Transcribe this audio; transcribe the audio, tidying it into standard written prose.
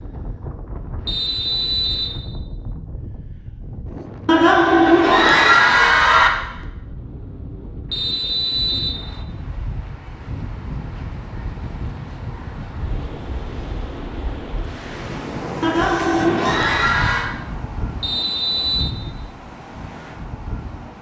(no speech)